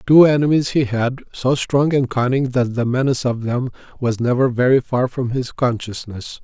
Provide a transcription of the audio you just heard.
2 enemies he had, so strong and cunning that the menace of them was never very far from his consciousness.